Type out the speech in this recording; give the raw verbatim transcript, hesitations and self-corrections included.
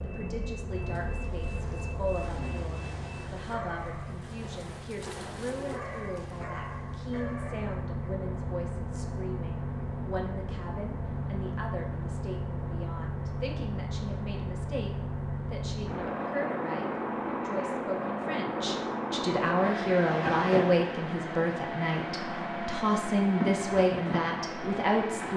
The prodigiously dark space was full of uproar. The hubbub and confusion pierced through and through by that keen sound of women's voices screaming, one in the cabin and the other in the stateroom beyond. Thinking that she had made a mistake, that she had not heard right, Joyce spoke in French. Did our hero lie awake in his berth at night, tossing this way and that without sleep?